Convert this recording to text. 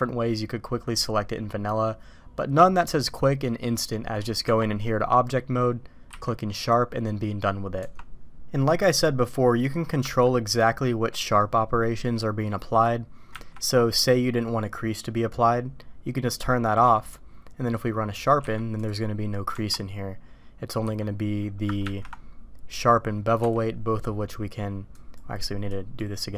different ways you could quickly select it in vanilla, but none that's as quick and instant as just going in here to object mode, clicking sharp, and then being done with it. And like I said before, you can control exactly which sharp operations are being applied. So say you didn't want a crease to be applied, you can just turn that off, and then if we run a sharpen, then there's going to be no crease in here. It's only going to be the sharpen bevel weight, both of which we can, actually we need to do this again.